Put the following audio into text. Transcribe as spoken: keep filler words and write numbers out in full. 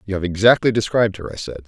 You have exactly described her, I said.